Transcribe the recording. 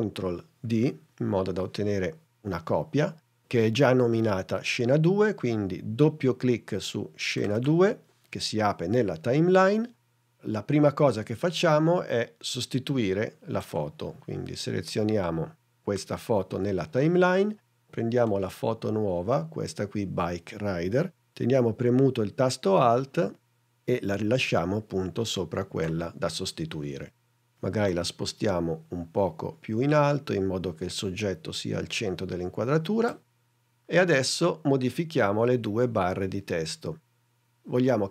CTRL-D in modo da ottenere una copia che è già nominata scena 2, quindi doppio clic su scena 2 che si apre nella timeline. La prima cosa che facciamo è sostituire la foto, quindi selezioniamo questa foto nella timeline, prendiamo la foto nuova, questa qui Bike Rider, teniamo premuto il tasto Alt e la rilasciamo appunto sopra quella da sostituire. Magari la spostiamo un poco più in alto in modo che il soggetto sia al centro dell'inquadratura e adesso modifichiamo le due barre di testo. Vogliamo